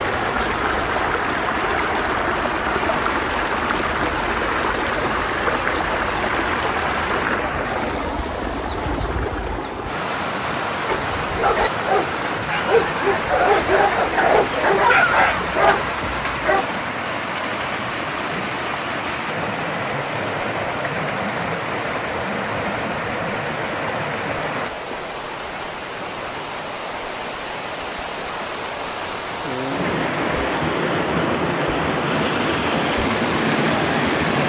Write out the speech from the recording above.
(no speech)